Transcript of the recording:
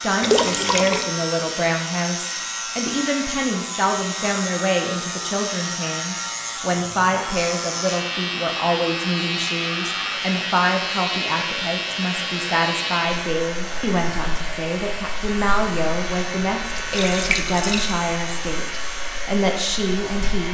Dimes were scarce in the little brown house, and even pennies seldom found their way into the children's hands, when 5 pairs of little feet were always needing shoes, and 5 healthy appetites must be satisfied daily. He went on to say that Captain Malyoe was the next heir to the Devonshire estate, and that she and he